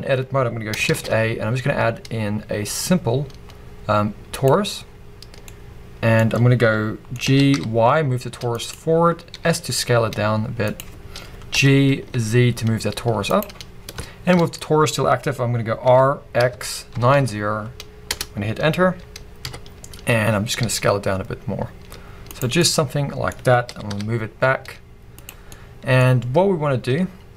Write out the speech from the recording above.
Edit mode, I'm going to go Shift A, and I'm just going to add in a simple torus. And I'm going to go G, Y, move the torus forward, S to scale it down a bit, G, Z to move that torus up. And with the torus still active, I'm going to go RX90. I'm going to hit enter, and I'm just going to scale it down a bit more. So just something like that. I'm going to move it back. And what we want to do